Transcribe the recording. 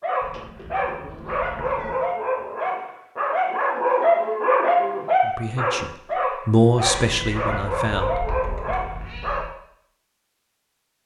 Comprehension, more especially when I found